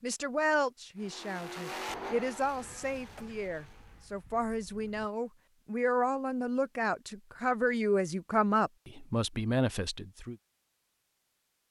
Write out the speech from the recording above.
"Mr. Welch," he shouted, "it is all safe here. So far as we know, we are all on the lookout to cover you as you come up." Must be manifested through